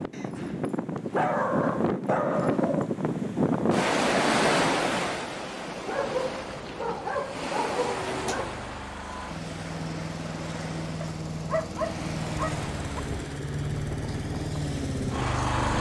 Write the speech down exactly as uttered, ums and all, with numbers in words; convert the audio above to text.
(no speech)